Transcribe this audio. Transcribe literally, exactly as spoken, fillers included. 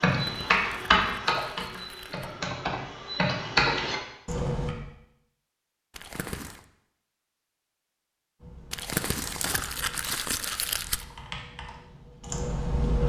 (no speech)